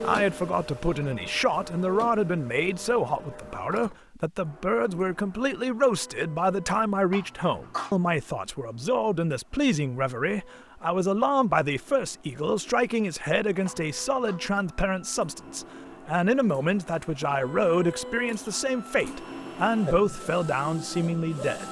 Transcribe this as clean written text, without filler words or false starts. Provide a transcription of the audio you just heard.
I had forgot to put in any shot, and the rod had been made so hot with the powder that the birds were completely roasted by the time I reached home. While my thoughts were absorbed in this pleasing reverie, I was alarmed by the first eagle striking its head against a solid transparent substance, and in a moment that which I rode experienced the same fate, and both fell down seemingly dead.